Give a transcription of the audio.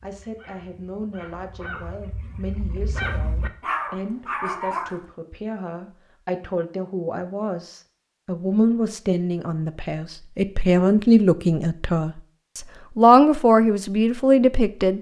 I said I had known her large and well many years ago, and with that to prepare her, I told her who I was. A woman was standing on the path, apparently looking at her. Long before he was beautifully depicted,